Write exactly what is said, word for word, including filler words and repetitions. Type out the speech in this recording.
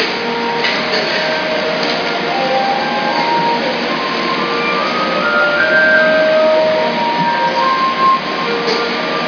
(no speech)